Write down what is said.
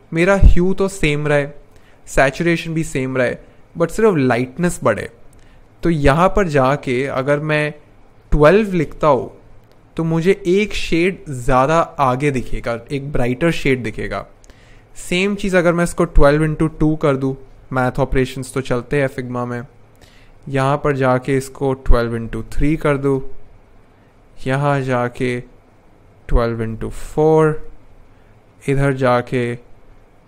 मेरा ह्यू तो सेम रहे, सैचुरेशन भी सेम रहे, बट सिर्फ लाइटनेस बढ़े। तो यहाँ पर जाके अगर मैं 12 लिखता हूँ तो मुझे एक शेड ज़्यादा आगे दिखेगा, एक ब्राइटर शेड दिखेगा। सेम चीज़ अगर मैं इसको 12/2 कर दूँ, मैथ ऑपरेशंस तो चलते हैं फिग्मा में, यहाँ पर जाके इसको 12/3 कर दूँ, यहाँ जाके 12/4, इधर जाके